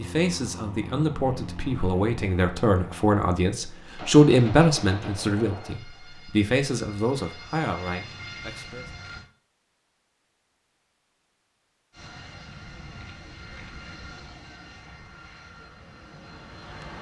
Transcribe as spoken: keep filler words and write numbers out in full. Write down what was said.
The faces of the undeported people awaiting their turn for an audience showed embarrassment and servility. The faces of those of higher rank expressed